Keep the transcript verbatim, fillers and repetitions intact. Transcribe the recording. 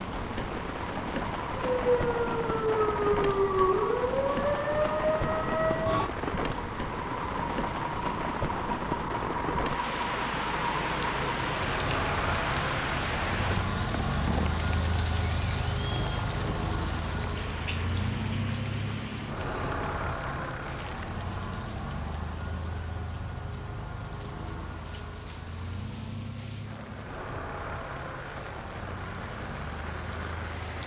(no speech)